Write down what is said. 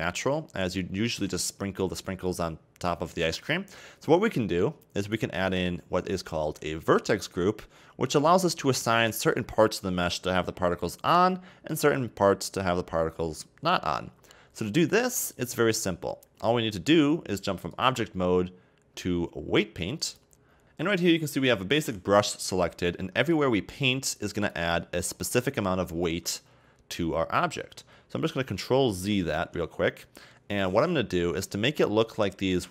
natural, as you usually just sprinkle the sprinkles on top of the ice cream. So what we can do is we can add in what is called a vertex group, which allows us to assign certain parts of the mesh to have the particles on and certain parts to have the particles not on. So to do this, it's very simple. All we need to do is jump from object mode to weight paint. And right here you can see we have a basic brush selected, and everywhere we paint is going to add a specific amount of weight to our object. So I'm just going to Control Z that real quick. And what I'm going to do is to make it look like these